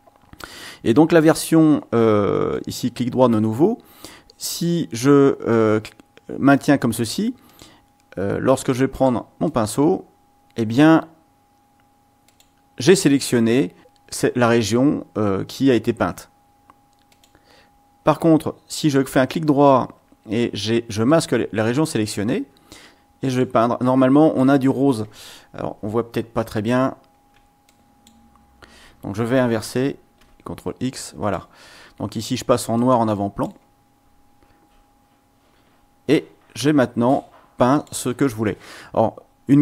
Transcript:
Et donc la version, ici, clic droit de nouveau, si je maintiens comme ceci, lorsque je vais prendre mon pinceau, eh bien, j'ai sélectionné la région qui a été peinte. Par contre, si je fais un clic droit et je masque la région sélectionnée, et je vais peindre, normalement on a du rose. Alors on voit peut-être pas très bien. Donc je vais inverser, CTRL X, voilà. Donc ici je passe en noir en avant-plan. Et j'ai maintenant peint ce que je voulais. Alors,